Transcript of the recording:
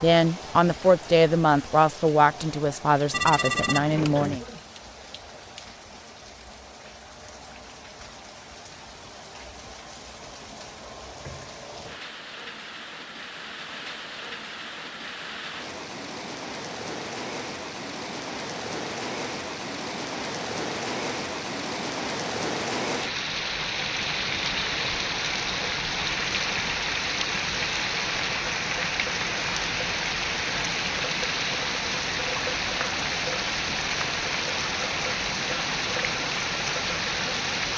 Then, on the 4th day of the month, Roscoe walked into his father's office at 9 in the morning.